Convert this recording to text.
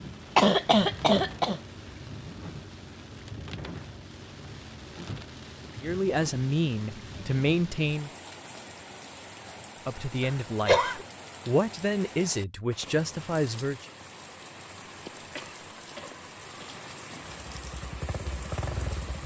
Merely as a mean to maintain up to the end of life. What then is it which justifies virtue?